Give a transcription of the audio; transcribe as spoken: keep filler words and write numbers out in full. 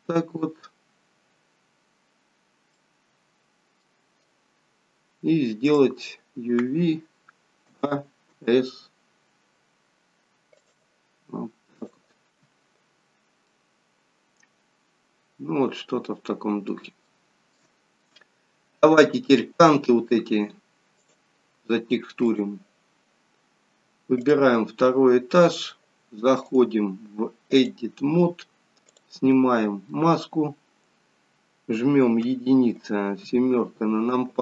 так вот. И сделать ю ви эй эс. Вот так вот. Ну вот что-то в таком духе. Давайте теперь танки вот эти затекстурим. Выбираем второй этаж. Заходим в Edit Mode. Снимаем маску. Жмем единица, семерка на нампад.